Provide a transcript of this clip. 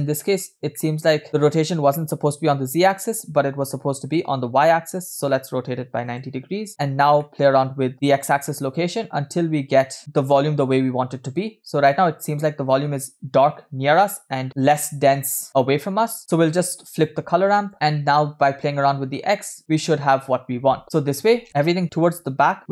In this case, it seems like the rotation wasn't supposed to be on the z-axis, but it was supposed to be on the y-axis. So let's rotate it by 90 degrees and now play around with the x-axis location until we get the volume the way we want it to be. So right now it seems like the volume is dark near us and less dense away from us. So we'll just flip the color ramp, and now by playing around with the x, we should have what we want. So this way, everything towards the back